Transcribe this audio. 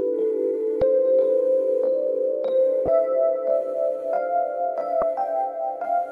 (no speech)